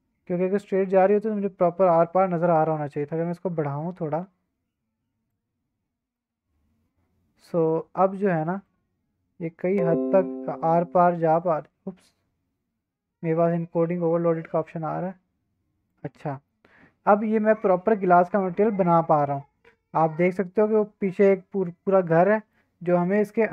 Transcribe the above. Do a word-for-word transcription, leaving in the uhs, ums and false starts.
क्योंकि अगर स्ट्रेट जा रही होती तो मुझे प्रॉपर आर पार नज़र आ रहा होना चाहिए था। अगर मैं इसको बढ़ाऊँ थोड़ा, सो अब जो है ना ये कई हद तक आर पार जा पा रही। उप्स, मेरे पास इनकोडिंग ओवरलोडेड का ऑप्शन आ रहा है। अच्छा, अब ये मैं प्रॉपर गिलास का मटेरियल बना पा रहा हूँ। आप देख सकते हो कि वो पीछे एक पूरा घर है जो हमें इसके